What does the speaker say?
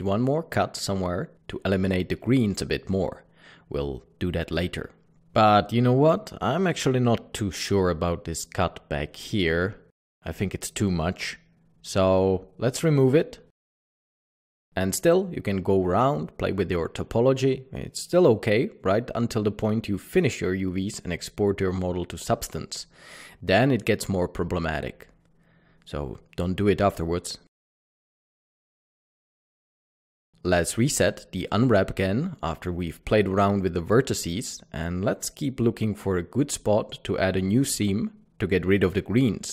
one more cut somewhere to eliminate the greens a bit more. We'll do that later. But you know what? I'm actually not too sure about this cut back here. I think it's too much. So let's remove it. And still, you can go around, play with your topology. It's still okay, right? Until the point you finish your UVs and export your model to Substance. Then it gets more problematic. So don't do it afterwards. Let's reset the unwrap again after we've played around with the vertices, and let's keep looking for a good spot to add a new seam to get rid of the greens.